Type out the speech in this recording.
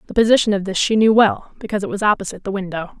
The position of this she knew well, because it was opposite the window.